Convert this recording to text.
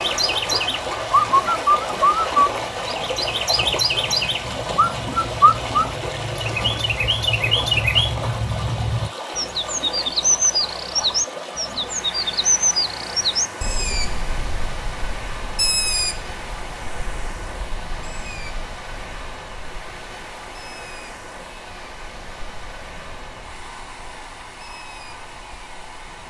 (no speech)